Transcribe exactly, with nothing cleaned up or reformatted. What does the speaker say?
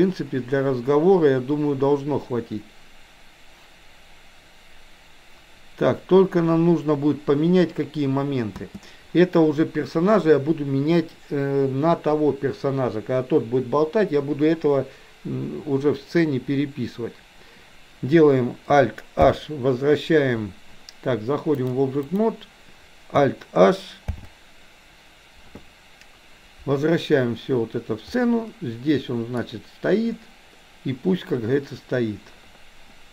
В принципе, для разговора, я думаю, должно хватить. Так, только нам нужно будет поменять какие моменты. Это уже персонажа я буду менять э, на того персонажа. Когда тот будет болтать, я буду этого э, уже в сцене переписывать. Делаем Alt-H, возвращаем. Так, заходим в Object Mode. Alt-H. Возвращаем все вот это в сцену. Здесь он, значит, стоит. И пусть, как говорится, стоит.